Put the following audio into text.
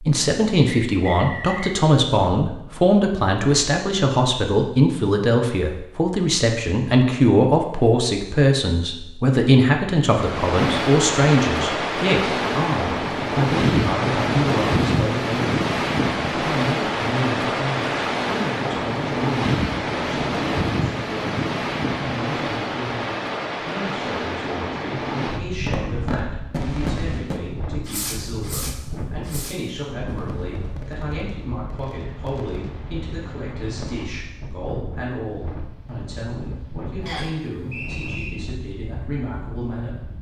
In 1751, Dr. Thomas Bond formed a plan to establish a hospital in Philadelphia for the reception and cure of poor sick persons, whether inhabitants of the province or strangers. Finish so admirably that I emptied my pocket wholly into the collector's dish, gold and all. Now tell me, what you have been doing since you disappeared in that remarkable manner?